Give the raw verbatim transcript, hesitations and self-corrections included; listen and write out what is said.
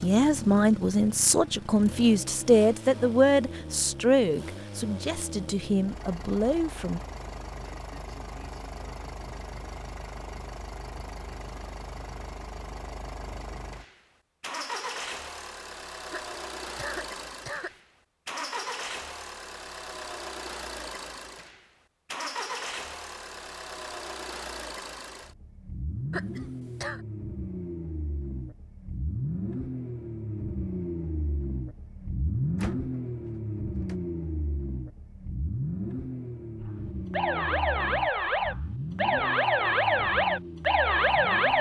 Pierre's mind was in such a confused state that the word stroke suggested to him a blow from